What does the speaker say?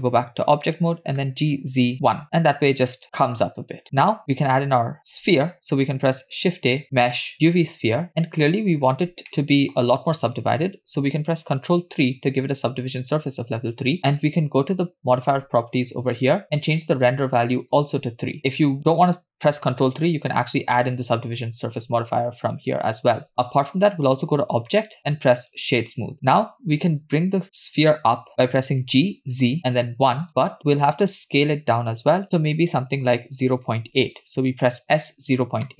go back to object mode and then GZ1, and that way it just comes up a bit. Now we can add in our sphere, so we can press Shift A, Mesh, UV Sphere, and clearly we want it to be a lot more subdivided, so we can press Ctrl 3 to give it a subdivision surface of level 3, and we can go to the modifier properties over here and change the render value also to 3. If you don't want to press Ctrl 3, you can actually add in the subdivision surface modifier from here as well. Apart from that, we'll also go to Object and press Shade Smooth. Now we can bring the sphere up by pressing G, Z, and then 1, but we'll have to scale it down as well. So maybe something like 0.8. So we press S 0.8